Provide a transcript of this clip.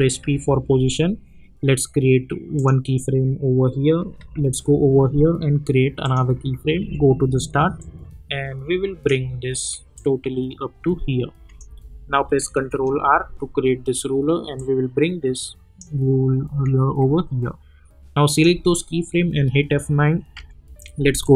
press P for position. Let's create one keyframe over here. Let's go over here and create another keyframe. Go to the start and we will bring this totally up to here. Now press Ctrl R to create this ruler and we will bring this ruler over here. Now select those keyframe and hit F9. Let's go